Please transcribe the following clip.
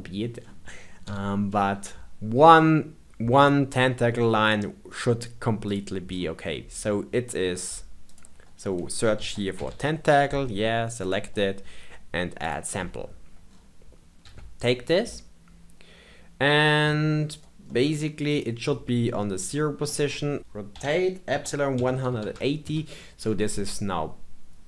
beat, but one tentacle line should completely be okay. So it is, so search here for tentacle, yeah, select it and add sample. Take this and basically it should be on the 0 position, rotate epsilon 180, so this is now